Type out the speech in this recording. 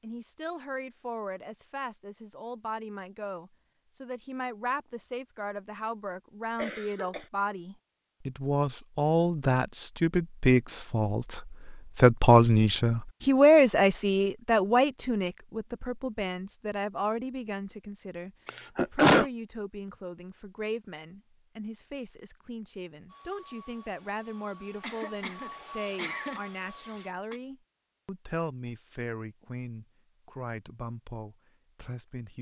and he still hurried forward as fast as his old body might go, so that he might wrap the safeguard of the hauberk round Thiadolf's body. "It was all that stupid pig's fault," said Polynesia. "He wears, I see, that white tunic with the purple bands that I have already begun to consider the proper Utopian clothing for grave men, and his face is clean shaven. Don't you think that rather more beautiful than, say, our National Gallery?" "Do tell me, Fairy Queen," cried Bumpo, clasping his